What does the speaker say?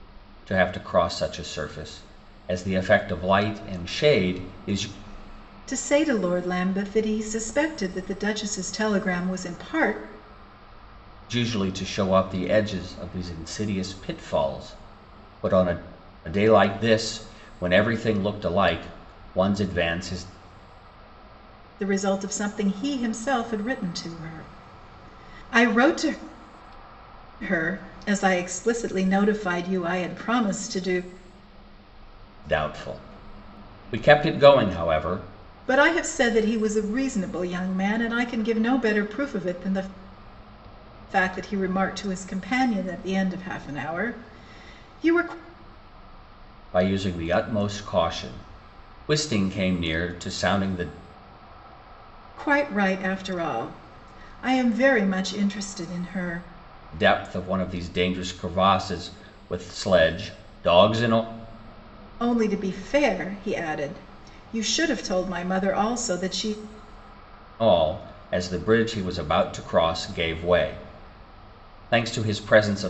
to have to cross such a surface, as the effect of light and shade is... To say to Lord Lambeth that he suspected that the Duchess's telegram was in part... usually to show up the edges of these insidious pitfalls. But on a day like this, when everything looked alike, one's advance is the result of something he himself had written to her. I wrote to her, as I explicitly notified you I had promised to do. Doubtful. We kept it going, however. But I have said that he was a reasonable young man, and I can give no better proof of it than the fact that he remarked to his companion at the end of half an hour, "You were..." By using the utmost caution, Wisting came near to sounding the... Quite right, after all. I am very much interested in her. Depth of one of these dangerous crevasses with sledge, dogs and all. Only to be fair, he added, you should have told my mother also that she... All, as the bridge he was about to cross gave way. Thanks to his presence of